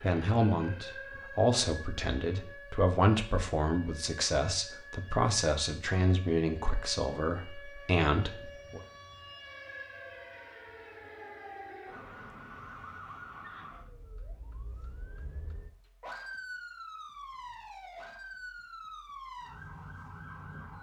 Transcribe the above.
Van Helmont also pretended to have once performed with success the process of transmuting quicksilver and